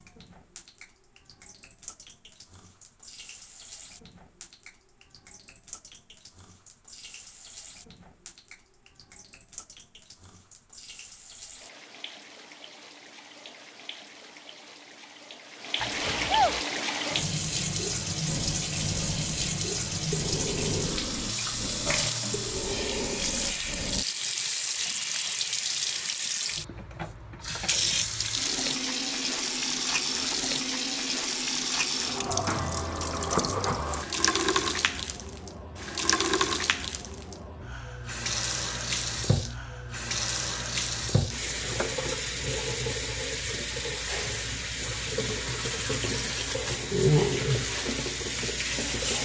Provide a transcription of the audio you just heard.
(no speech)